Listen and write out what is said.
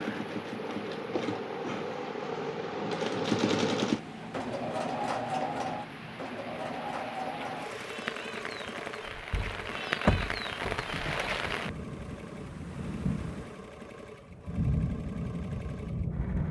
(no speech)